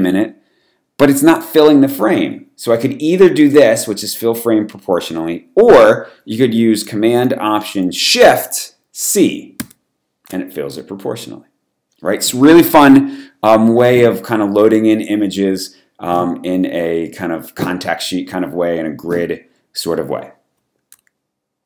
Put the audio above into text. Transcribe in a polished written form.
minute, but it's not filling the frame. So I could either do this, which is fill frame proportionally, or you could use Command-Option-Shift-C, and it fills it proportionally. Right? It's a really fun way of kind of loading in images in a kind of contact sheet kind of way, in a grid sort of way.